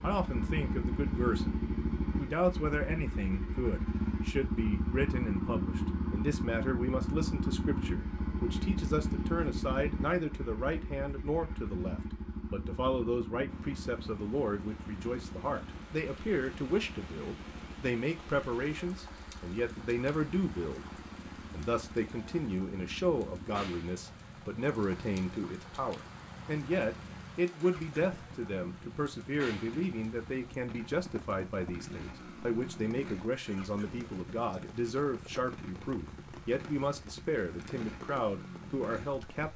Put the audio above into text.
I often think of the good Gerson, who doubts whether anything good should be written and published. In this matter we must listen to Scripture, which teaches us to turn aside neither to the right hand nor to the left, but to follow those right precepts of the Lord which rejoice the heart. They appear to wish to build, they make preparations, and yet they never do build, and thus they continue in a show of godliness, but never attain to its power. And yet it would be death to them to persevere in believing that they can be justified by these things, by which they make aggressions on the people of God, deserve sharp reproof. Yet we must spare the timid crowd who are held captive